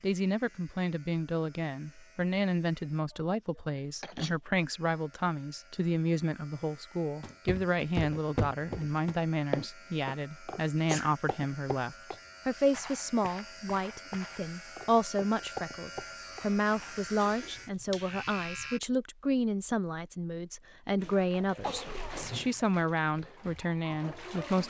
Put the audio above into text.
Daisy never complained of being dull again, for Nan invented the most delightful plays, and her pranks rivaled Tommy's, to the amusement of the whole school. "Give the right hand, little daughter, and mind thy manners," he added, as Nan offered him her left. Her face was small, white, and thin, also much freckled. Her mouth was large, and so were her eyes, which looked green in some lights and moods, and gray in others. "She's somewhere round," returned Nan, with most